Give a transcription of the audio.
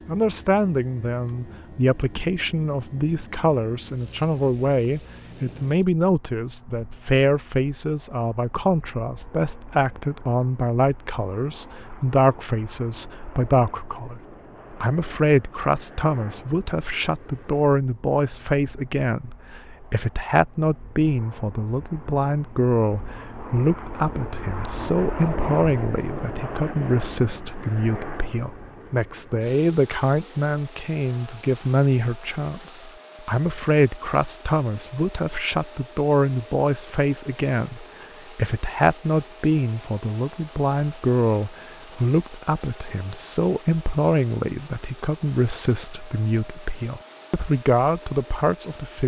Understanding, then, the application of these colors in a general way, it may be noticed that fair faces are by contrast best acted on by light colors, and dark faces by darker colors. I'm afraid Cras Thomas would have shut the door in the boy's face again, if it had not been for the little blind girl who looked up at him so imploringly that he couldn't resist the mute appeal. Next day the kind man came to give Manny her chance. I'm afraid Cras Thomas would have shut the door in the boy's face again, if it had not been for the little blind girl who looked up at him so imploringly that he couldn't resist the mute appeal. With regard to the parts of the